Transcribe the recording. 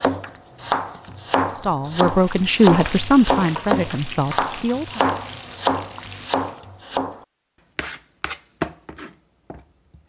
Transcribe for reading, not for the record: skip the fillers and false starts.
Stall where Broken Shoe had for some time fretted himself, the old